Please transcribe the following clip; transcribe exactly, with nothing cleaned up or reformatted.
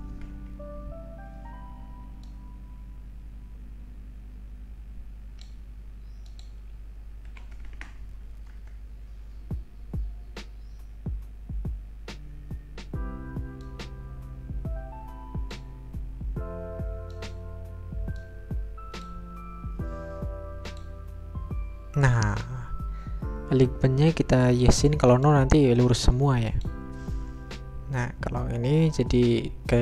Nah, alignmentnya kita yesin, kalau no nanti lurus semua ya. Nah, kalau ini jadi kayak